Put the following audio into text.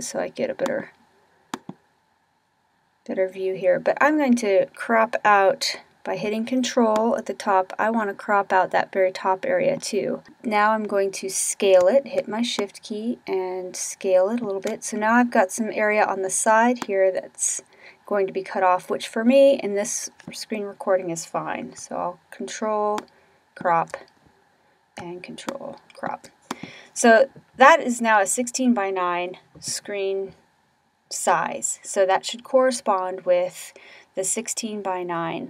so I get a better view here. But I'm going to crop out by hitting Control at the top. I want to crop out that very top area too. Now I'm going to scale it, hit my Shift key and scale it a little bit. So now I've got some area on the side here that's going to be cut off, which for me in this screen recording is fine. So I'll Control, crop, and Control, crop. So that is now a 16 by 9 screen size. So that should correspond with the 16 by 9